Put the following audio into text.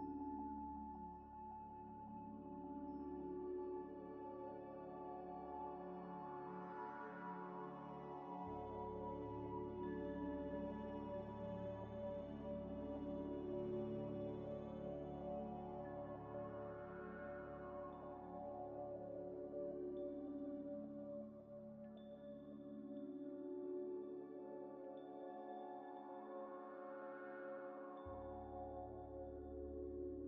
(no speech)